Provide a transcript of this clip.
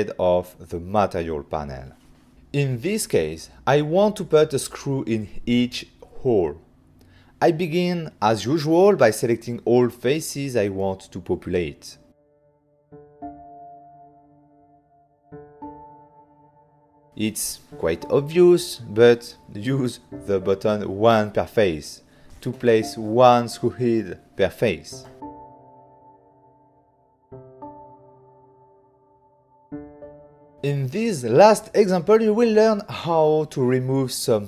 of the material panel. In this case, I want to put a screw in each hole. I begin as usual by selecting all faces I want to populate. It's quite obvious, but use the button 1 per face to place 1 screw head per face. In this last example, you will learn how to remove some